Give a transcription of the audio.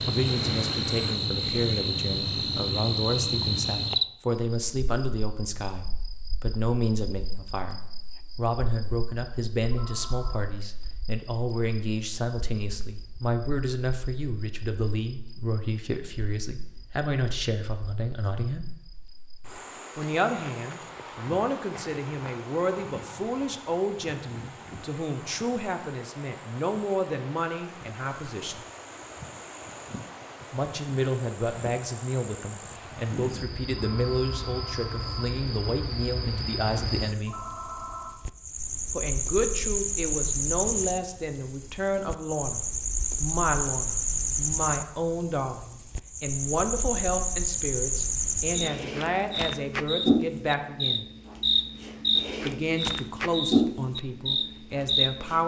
Provisions must be taken for the period of the journey along Laura's sleeping saddle, for they must sleep under the open sky, but no means of making a fire. Robin had broken up his band into small parties, and all were engaged simultaneously. "My word is enough for you, Richard of the Lee," roared he furiously. "Am I not Sheriff of Nottingham?" On the other hand, Lorna considered him a worthy but foolish old gentleman, to whom true happiness meant no more than money and high position. Much and Middle had brought bags of meal with them, and both repeated the miller's old trick of flinging the white meal into the eyes of the enemy. For in good truth it was no less than the return of Lorna, my own darling, in wonderful health and spirits, and as glad as a bird to get back again, begins to close on people as their power